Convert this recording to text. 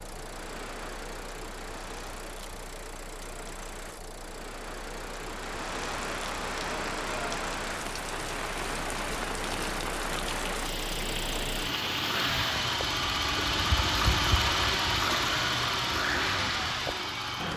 (no speech)